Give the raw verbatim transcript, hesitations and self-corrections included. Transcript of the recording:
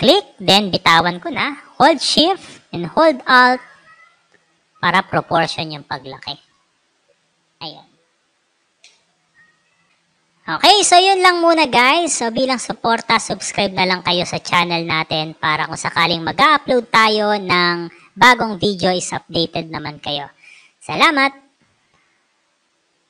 click, then bitawan ko na, hold shift, and hold alt para proportion yung paglaki. Ayun. Okay, so yun lang muna guys. So bilang suporta, subscribe na lang kayo sa channel natin para kung sakaling mag-upload tayo ng bagong video is updated naman kayo. Salamat!